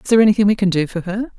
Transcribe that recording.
Is there anything we can do for her?